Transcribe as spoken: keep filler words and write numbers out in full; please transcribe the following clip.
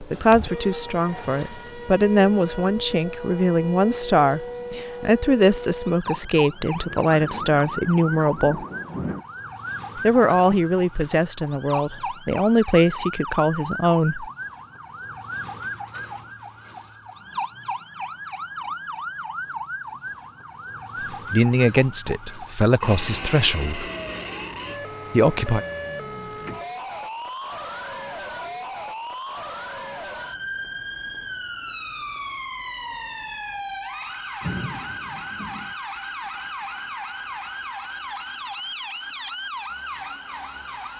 The clouds were too strong for it, but in them was one chink, revealing one star, and through this the smoke escaped into the light of stars innumerable. They were all he really possessed in the world, the only place he could call his own. Leaning against it, fell across his threshold. He occupied...